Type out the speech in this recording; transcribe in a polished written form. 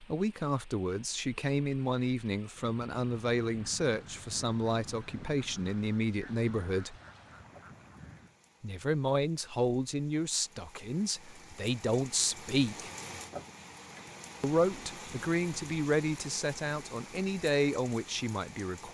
A week afterwards, she came in one evening from an unavailing search for some light occupation in the immediate neighbourhood. "Never mind holes in your stockings, they don't speak," wrote, agreeing to be ready to set out on any day on which she might be required.